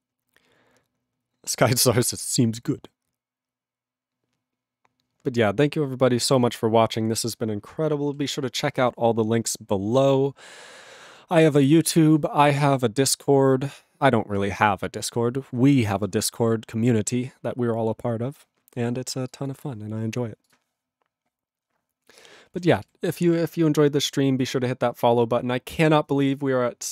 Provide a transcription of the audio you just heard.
Skystars seems good. But yeah, thank you everybody so much for watching. This has been incredible. Be sure to check out all the links below. I have a YouTube. I have a Discord. I don't really have a Discord. We have a Discord community that we're all a part of. And it's a ton of fun, and I enjoy it. But yeah, if you enjoyed the stream, be sure to hit that follow button. I cannot believe we are at